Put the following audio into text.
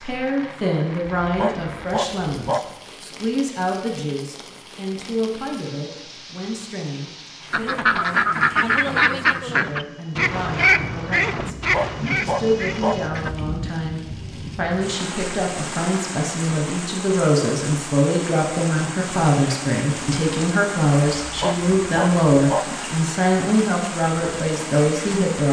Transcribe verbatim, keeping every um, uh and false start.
Pare thin the rind of fresh lemon, squeeze out the juice, and to a pint of it, when strained, put it on sugar and divide the raisins. She stood looking down a long time. Finally, she picked up a fine specimen of each of the roses and slowly dropped them on her father's grave. Taking her flowers, she moved them lower and silently helped Robert place those he had brought